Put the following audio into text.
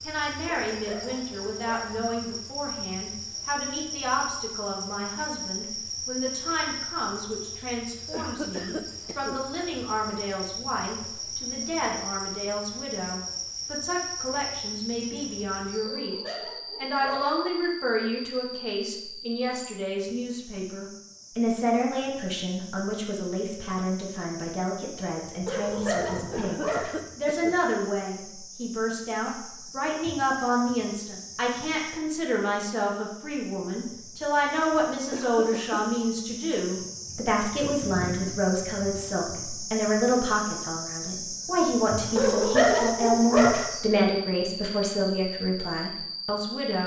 Can I marry Midwinter without knowing beforehand how to meet the obstacle of my husband when the time comes which transforms me from the living Armadale's wife to the dead Armadale's widow? But such collections may be beyond your reach, and I will only refer you to a case in yesterday's newspaper." In the center lay a cushion on which was a lace pattern defined by delicate threads and tiny circles of pink. "There's another way," he burst out, brightening up on the instant. "I can't consider myself a free woman till I know what Mrs. Oldershaw means to do." The basket was lined with rose-colored silk, and there were little pockets all around it. "Why do you want to be so hateful, Elmore?" demanded Grace before Sylvia could reply. "Widow